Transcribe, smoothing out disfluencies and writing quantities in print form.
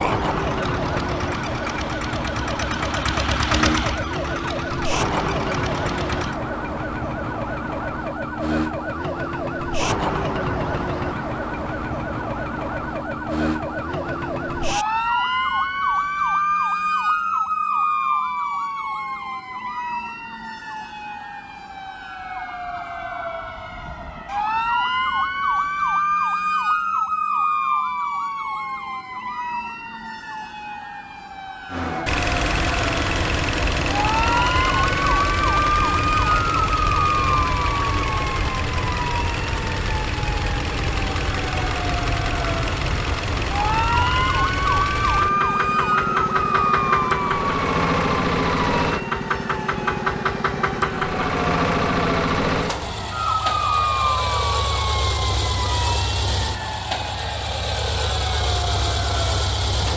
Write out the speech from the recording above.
(no speech)